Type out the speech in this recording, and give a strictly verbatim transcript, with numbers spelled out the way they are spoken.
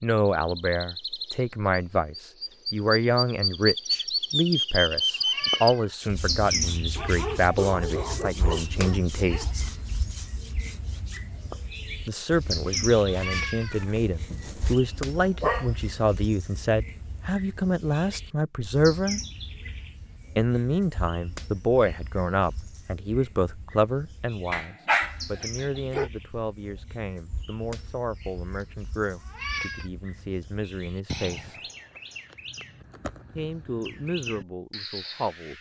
No, Albert, take my advice. You are young and rich. Leave Paris. All is soon forgotten in this great Babylon of excitement and changing tastes. The serpent was really an enchanted maiden, who was delighted when she saw the youth and said, "Have you come at last, my preserver?" In the meantime, the boy had grown up, and he was both clever and wise. But the nearer the end of the twelve years came, the more sorrowful the merchant grew. You could even see his misery in his face. Came to a miserable little hovel